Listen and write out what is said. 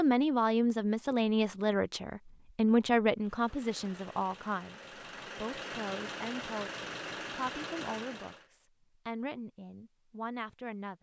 many volumes of miscellaneous literature, in which are written compositions of all kinds, both prose and poetry, copied from older books, and written in one after another.